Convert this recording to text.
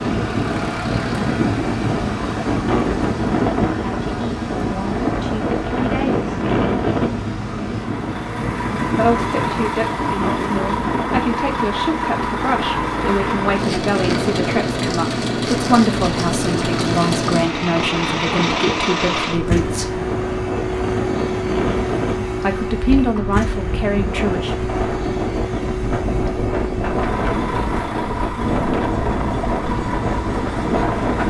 But I'll stick to you definitely not more. I can take you a shortcut to the brush, then we can wait in the gully and see the traps come up. It's wonderful how some people once grand notions that they're going to get too big for their boots. I could depend on the rifle carrying truage.